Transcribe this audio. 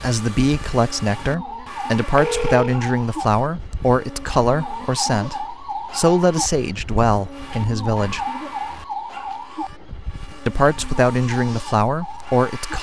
as the bee collects nectar and departs without injuring the flower, or its color or scent, so let a sage dwell in his village. Departs without injuring the flower, or its